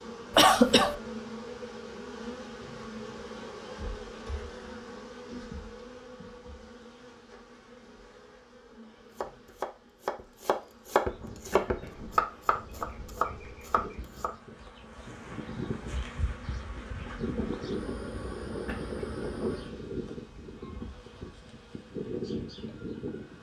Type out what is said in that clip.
(no speech)